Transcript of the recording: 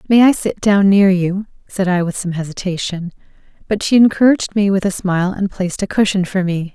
"May I sit down near you?" said I with some hesitation, but she encouraged me with a smile and placed a cushion for me.